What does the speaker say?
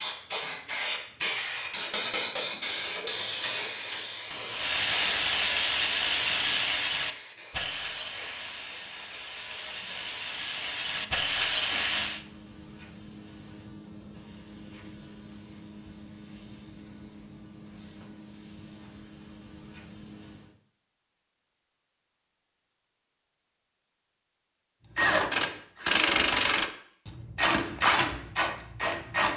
(no speech)